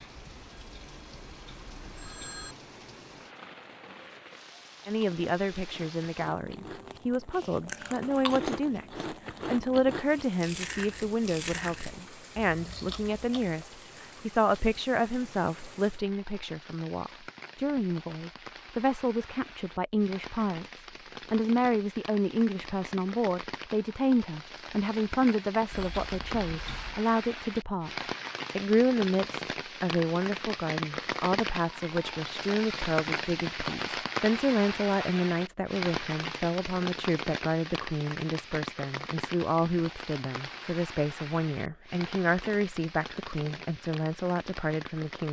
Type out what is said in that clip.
Any of the other pictures in the gallery. He was puzzled, not knowing what to do next, until it occurred to him to see if the windows would help him, and, looking at the nearest, he saw a picture of himself lifting the picture from the wall. During the voyage, the vessel was captured by English pirates, and as Mary was the only English person on board, they detained her, and having plundered the vessel of what they chose, allowed it to depart. It grew in the midst of a wonderful garden, all the paths of which were strewn with pearls as big as peas. Then Sir Launcelot and the knights that were with him fell upon the troop that guarded the queen, and dispersed them, and slew all who withstood them, for the space of 1 year. And King Arthur received back the queen, and Sir Launcelot departed from the kingdom.